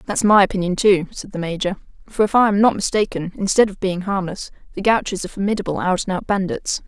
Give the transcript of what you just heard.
"That's my opinion too," said the Major. "For if I am not mistaken, instead of being harmless, the Gauchos are formidable out-and-out bandits.